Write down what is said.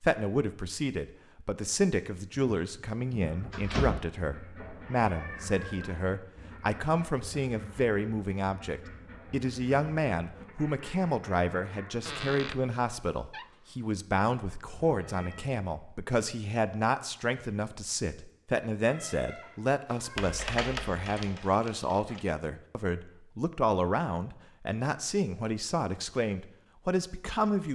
Fetnah would have proceeded, but the syndic of the jewelers coming in interrupted her. "Madam," said he to her, "I come from seeing a very moving object. It is a young man whom a camel driver had just carried to an hospital. He was bound with cords on a camel because he had not strength enough to sit." Fetnah then said, "Let us bless heaven for having brought us all together." Looked all around, and not seeing what he sought, exclaimed, "What has become of you,